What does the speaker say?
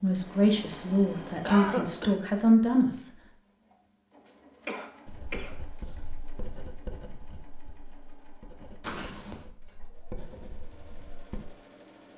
Most gracious Lord, that dancing stork has undone us.